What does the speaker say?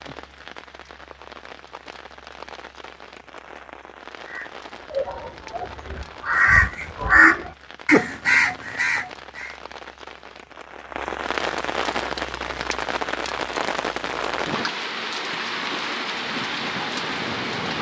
(no speech)